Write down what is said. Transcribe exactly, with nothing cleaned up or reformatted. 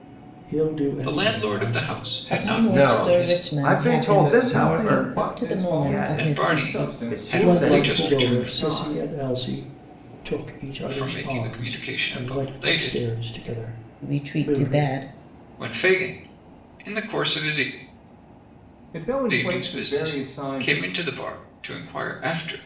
He'll do anything. The landlord of the house had not no. Sir Richmond I've been told this, however, up to the moment of his Barney it seems that he just returned Sissy and Elsie took each other's arm and went upstairs together. Retreat to bed. When Fagin, in the course of his evening, the evening's business, came into the bar to inquire after